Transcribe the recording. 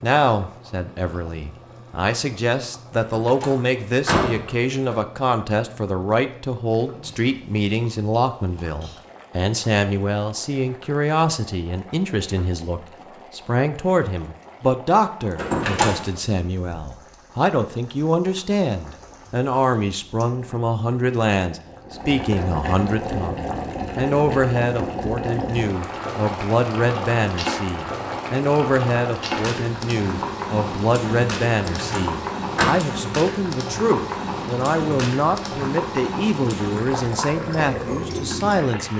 "Now," said Everly, "I suggest that the local make this the occasion of a contest for the right to hold street meetings in Lockmanville." And Samuel, seeing curiosity and interest in his look, sprang toward him. "But doctor," protested Samuel, "I don't think you understand. An army sprung from 100 lands, speaking 100 tongues, and overhead a portent new, a blood-red banner see, and overhead a portent new, a blood-red banner see. I have spoken the truth, and I will not permit the evildoers in St. Matthew's to silence me.